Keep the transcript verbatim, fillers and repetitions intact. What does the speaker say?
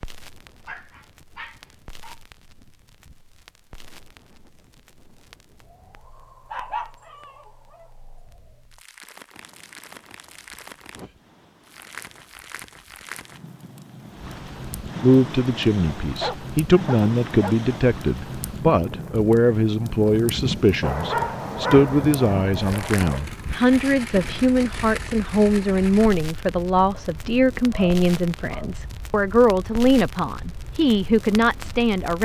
Moved to the chimney-piece. He took none that could be detected, but, aware of his employer's suspicions, stood with his eyes on the ground. Hundreds of human hearts and homes are in mourning for the loss of dear companions and friends. For a girl to lean upon, he who could not stand a